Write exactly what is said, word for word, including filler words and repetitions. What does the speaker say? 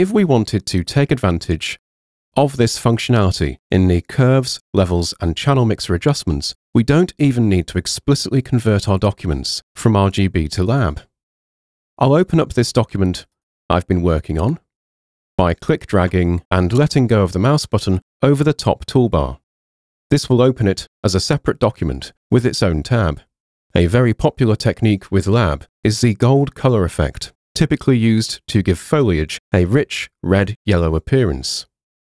if we wanted to take advantage of this functionality in the curves, levels, and channel mixer adjustments, we don't even need to explicitly convert our documents from R G B to lab. I'll open up this document I've been working on by click dragging and letting go of the mouse button over the top toolbar. This will open it as a separate document with its own tab. A very popular technique with lab is the gold color effect, typically used to give foliage a rich red-yellow appearance.